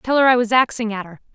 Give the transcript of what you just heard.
Tell her I was axing at her.